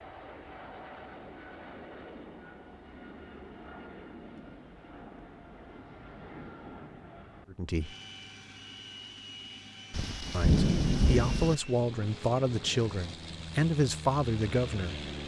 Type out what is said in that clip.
Theophilus Waldron thought of the children and of his father, the governor,